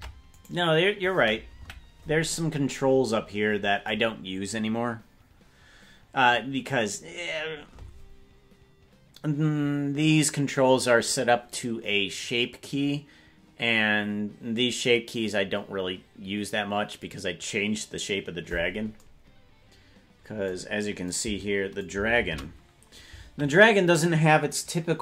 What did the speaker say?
No, you're right. There's some controls up here that I don't use anymore. Because these controls are set up to a shape key. And these shape keys I don't really use that much because I changed the shape of the dragon. Because as you can see here, the dragon doesn't have its typical